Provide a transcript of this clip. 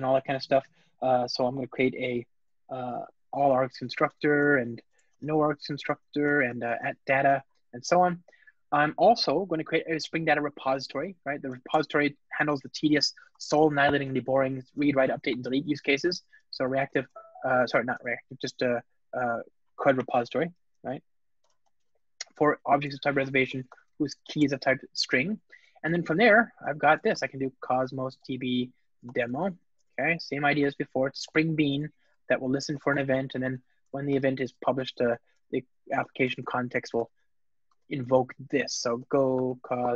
all that kind of stuff. So I'm going to create a all args constructor and no args constructor and at data and so on. I'm also going to create a Spring Data repository, right? The repository handles the tedious, soul-annihilatingly boring read, write, update, and delete use cases. So reactive, sorry, not reactive, just a CRUD repository, right? For objects of type reservation whose key is of type string. And then from there, I've got this. I can do Cosmos DB demo. Okay, same idea as before. It's Spring Bean that will listen for an event, and then when the event is published, the application context will invoke this. So go cos